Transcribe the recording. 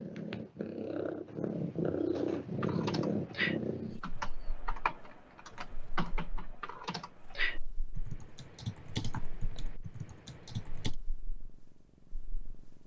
(no speech)